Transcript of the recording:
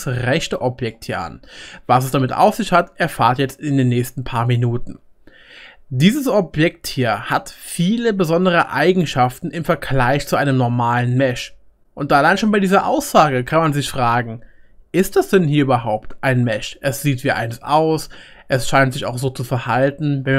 rechte Objekt hier an. Was es damit auf sich hat, erfahrt ihr jetzt in den nächsten paar Minuten. Dieses Objekt hier hat viele besondere Eigenschaften im Vergleich zu einem normalen Mesh. Und allein schon bei dieser Aussage kann man sich fragen, ist das denn hier überhaupt ein Mesh? Es sieht wie eins aus, es scheint sich auch so zu verhalten, wenn